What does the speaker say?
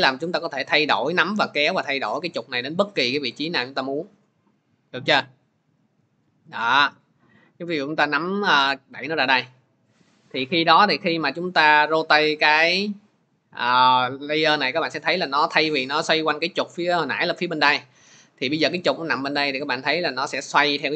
làm chúng ta có thể thay đổi nắm và kéo và thay đổi cái trục này đến bất kỳ cái vị trí nào chúng ta muốn. Được chưa? Đó. Ví dụ chúng ta nắm đẩy nó ra đây. Thì khi mà chúng ta rotate cái layer này, các bạn sẽ thấy là nó thay vì nó xoay quanh cái trục phía hồi nãy là phía bên đây, thì bây giờ cái trục nó nằm bên đây thì các bạn thấy là nó sẽ xoay theo